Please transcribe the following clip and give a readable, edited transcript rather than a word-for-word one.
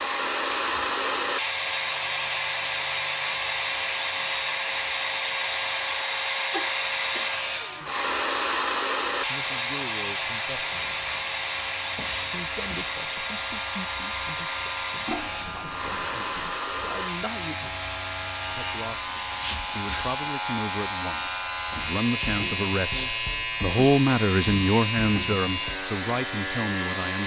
Mrs. Gilroy confessing. He's done this by prostitution and deception. By lying. At Gloucester, he would probably come over at once and run the chance of arrest. The whole matter is in your hands, Durham, so write and tell me what I am